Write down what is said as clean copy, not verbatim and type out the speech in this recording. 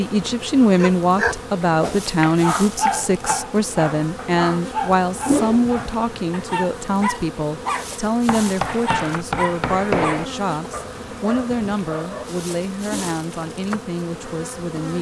The Egyptian women walked about the town in groups of 6 or 7, and while some were talking to the townspeople, telling them their fortunes or bartering in shops, one of their number would lay her hands on anything which was within reach.